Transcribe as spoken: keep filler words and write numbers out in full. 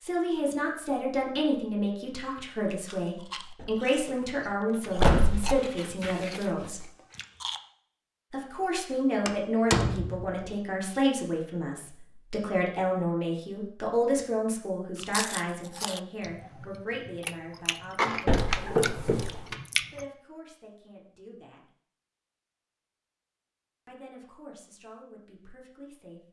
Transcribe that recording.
Sylvie has not said or done anything to make you talk to her this way. And Grace linked her arm with Sylvie's and stood facing the other girls. Of course we know that northern people want to take our slaves away from us, declared Eleanor Mayhew, the oldest girl in school whose dark eyes and flowing hair were greatly admired by Aubrey. But of course they can't do that. By then, of course, Estrella would be perfectly safe